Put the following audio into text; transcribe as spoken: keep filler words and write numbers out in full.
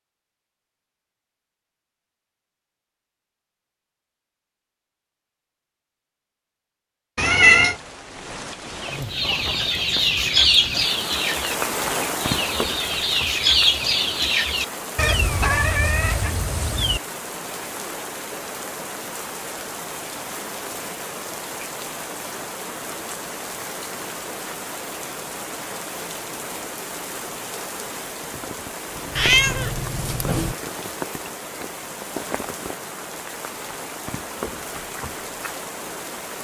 (no speech)